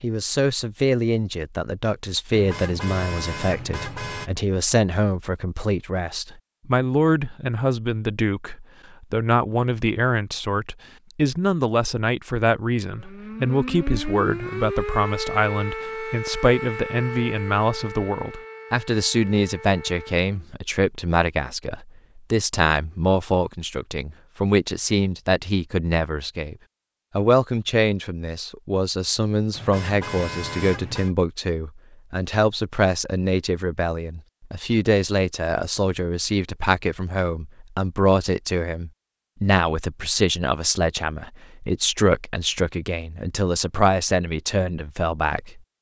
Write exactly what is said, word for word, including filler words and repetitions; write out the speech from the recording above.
He was so severely injured that the doctors feared that his mind was affected, and he was sent home for complete rest. My lord and husband the Duke, though not one of the errant sort, is none the less a knight for that reason, and will keep his word about the promised island, in spite of the envy and malice of the world. After the Sudanese adventure came a trip to Madagascar, this time more fort constructing, from which it seemed that he could never escape. A welcome change from this was a summons from headquarters to go to Timbuktu and help suppress a native rebellion. A few days later, a soldier received a packet from home and brought it to him. Now, with the precision of a sledgehammer, it struck and struck again until the surprised enemy turned and fell back.